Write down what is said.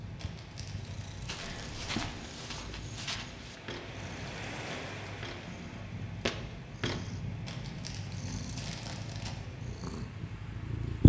(no speech)